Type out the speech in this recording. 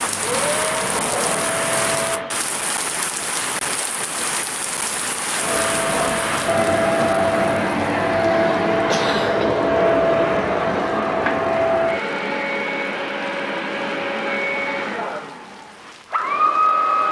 (no speech)